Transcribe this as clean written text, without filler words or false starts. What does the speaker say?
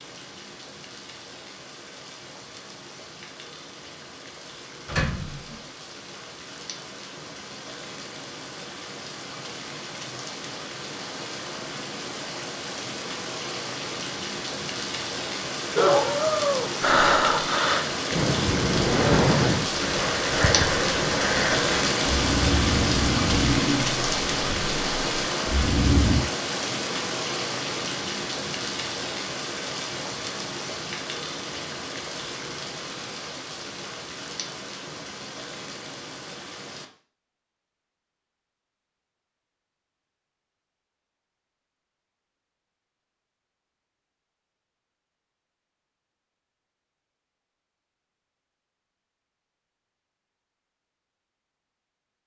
(no speech)